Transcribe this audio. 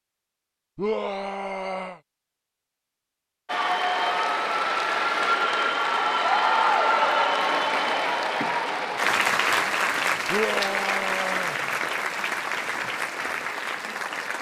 (no speech)